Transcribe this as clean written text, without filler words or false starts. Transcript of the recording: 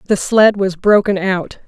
The sled was broken out.